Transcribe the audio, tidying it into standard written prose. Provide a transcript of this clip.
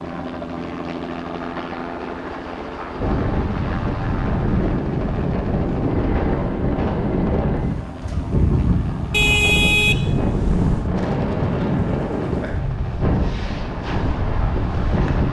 (no speech)